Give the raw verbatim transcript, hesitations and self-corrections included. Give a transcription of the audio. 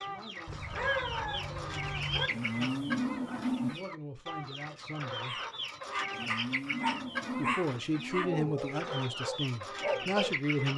Morgan will find it out someday. Before, she had treated him with the utmost esteem. Now she greeted him